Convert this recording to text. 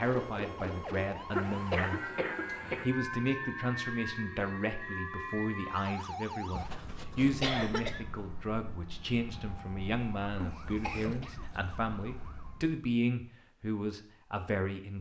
terrified by the dread unknown. He was to make the transformation directly before the eyes of everyone, using the mystical drug which changed him from a young man of good appearance and family to the being who was a very